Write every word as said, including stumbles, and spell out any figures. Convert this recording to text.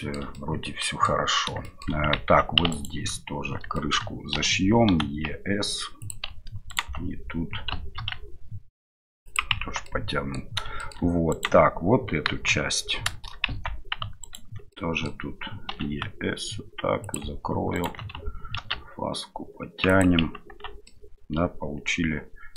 вроде все хорошо. Так, вот здесь тоже крышку зашьем. ЕС. И тут тоже потяну. Вот так, вот эту часть. Тоже тут ЕС. Вот так, закрою. Фаску потянем. Да, получили